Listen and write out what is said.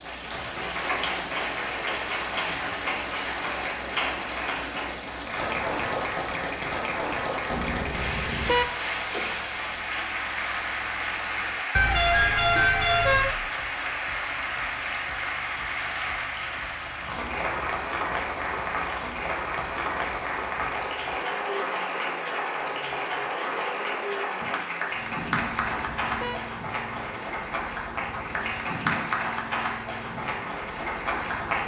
(no speech)